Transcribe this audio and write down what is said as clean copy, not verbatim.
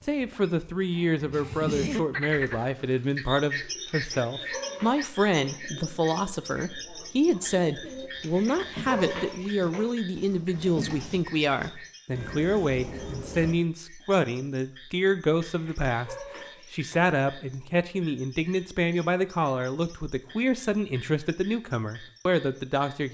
Save for the 3 years of her brother's short married life it had been part of herself. My friend, the philosopher, he had said, "We'll not have it that we are really the individuals we think we are." Then clear awake, and sending scudding the dear ghosts of the past, she sat up, and catching the indignant spaniel by the collar, looked with a queer sudden interest at the newcomer. "Where that the doctor